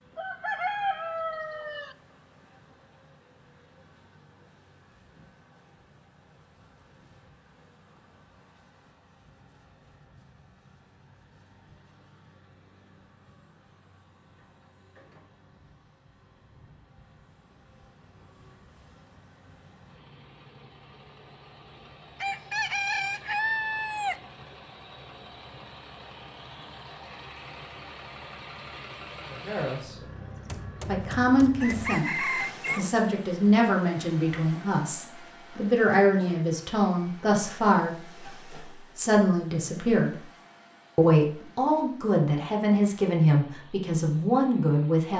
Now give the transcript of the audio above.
Yes. By common consent, the subject is never mentioned between us. The bitter irony of his tone, thus far, suddenly disappeared. Away all good that heaven has given him because of one good withheld.